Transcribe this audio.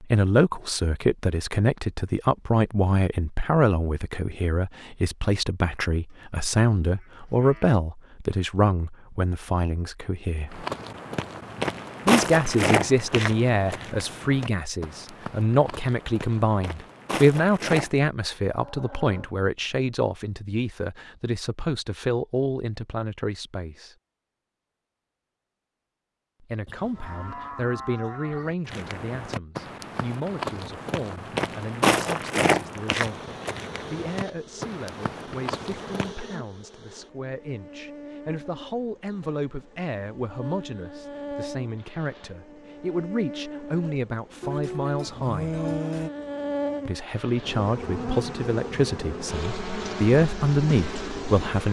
In a local circuit that is connected to the upright wire in parallel with the coherer is placed a battery, a sounder, or a bell that is rung when the filings cohere. These gases exist in the air as free gases and not chemically combined. We have now traced the atmosphere up to the point where it shades off into the ether that is supposed to fill all interplanetary space. In a compound, there has been a rearrangement of the atoms. New molecules are formed and a new substance is the result. The air at sea level weighs 15 pounds to the square inch, and if the whole envelope of air were homogeneous, the same in character, it would reach only about 5 miles high. It is heavily charged with positive electricity, so the Earth underneath will have an